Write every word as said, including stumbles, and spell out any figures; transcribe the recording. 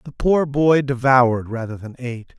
The poor boy devoured rather than ate.